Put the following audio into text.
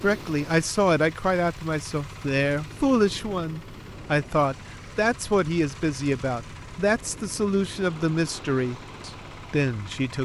correctly. I saw it. I cried out to myself, there, foolish one. I thought, that's what he is busy about. That's the solution of the mystery. Then she took